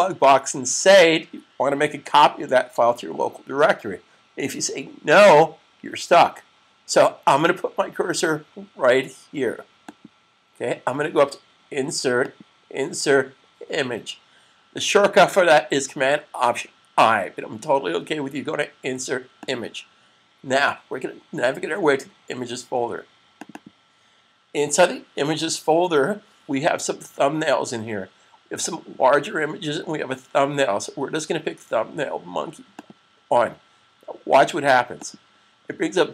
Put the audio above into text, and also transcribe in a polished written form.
box and say you want to make a copy of that file to your local directory. If you say no, you're stuck. So I'm going to put my cursor right here. Okay, I'm going to go up to Insert, Insert Image. The shortcut for that is Command-Option-I, but I'm totally okay with you going to Insert Image. Now, we're going to navigate our way to the Images folder. Inside the Images folder, we have some thumbnails in here. We have some larger images, and we have a thumbnail. So we're just going to pick thumbnail monkey 1. Now watch what happens. It brings up